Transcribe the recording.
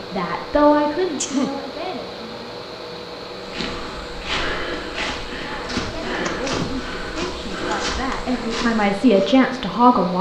That though I couldn't do again. Like that every time I see a chance to hog a